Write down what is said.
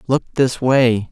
Look this way.